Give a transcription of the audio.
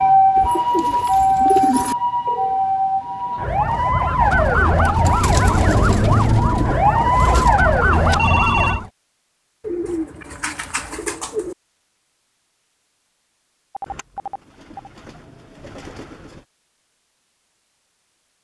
(no speech)